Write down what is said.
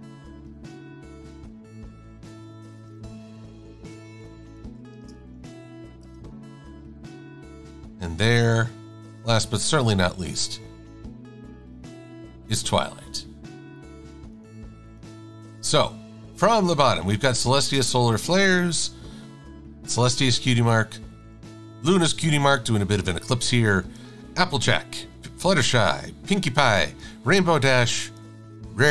And there, last but certainly not least, is Twilight. So, from the bottom, we've got Celestia Solar Flares, Celestia's Cutie Mark, Luna's Cutie Mark doing a bit of an eclipse here, Applejack, Fluttershy, Pinkie Pie, Rainbow Dash,